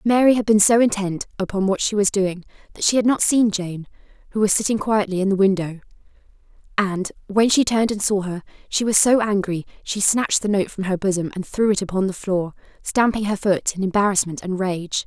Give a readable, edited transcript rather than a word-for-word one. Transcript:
Mary had been so intent upon what she was doing that she had not seen Jane, who was sitting quietly in the window. And, when she turned and saw her, she was so angry she snatched the note from her bosom and threw it upon the floor, stamping her foot in embarrassment and rage.